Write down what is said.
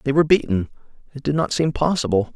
They were beaten. It did not seem possible.